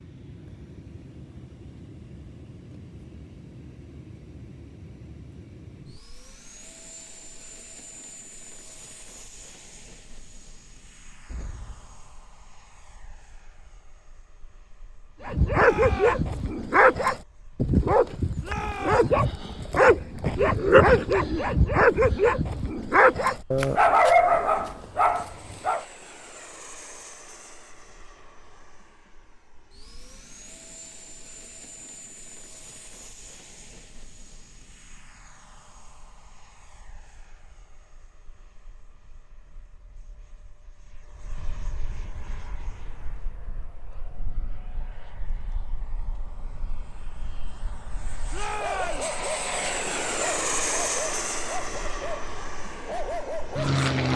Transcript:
(no speech)